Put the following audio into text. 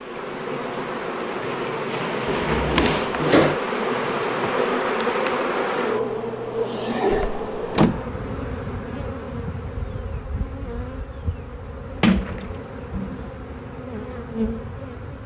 (no speech)